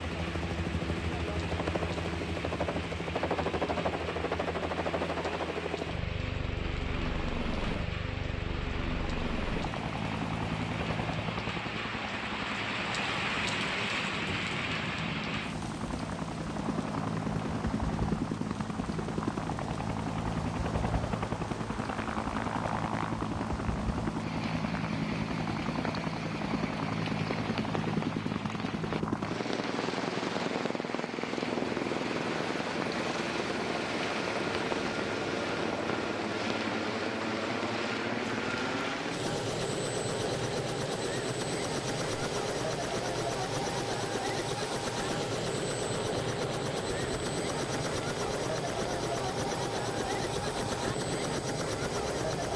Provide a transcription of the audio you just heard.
(no speech)